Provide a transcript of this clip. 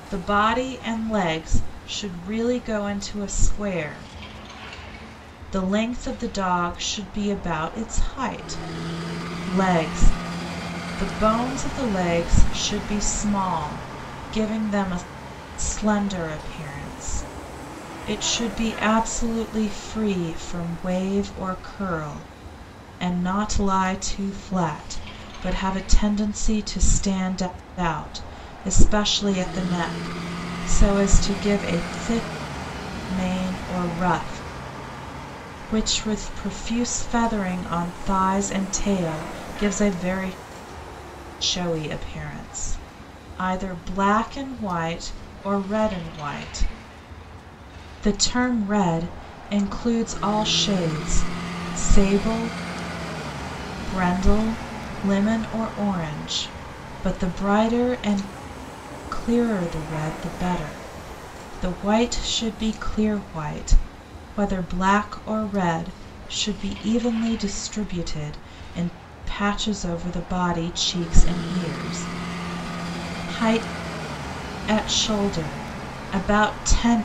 The body and legs should really go into a square. The length of the dog should be about its height. Legs. The bones of the legs should be small, giving them a slender appearance. It should be absolutely free from wave or curl, and not lie too flat, but have a tendency to stand out, especially at the neck, so as to give a thick mane or ruff, which with profuse feathering on thighs and tail gives a very showy appearance, either black and white or red and white. The term red includes all shades: sable, brindle, lemon, or orange, but the brighter and clearer the red, the better. The white should be clear white. Whether black or red should be evenly distributed in patches over the body, cheeks, and ears. Height at shoulder, about 10